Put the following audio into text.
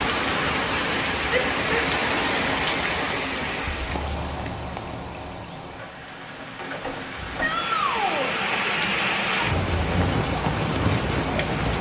(no speech)